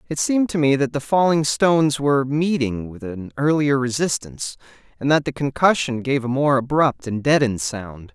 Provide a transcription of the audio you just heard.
It seemed to me that the falling stones were meeting with an earlier resistance, and that the concussion gave a more abrupt and deadened sound.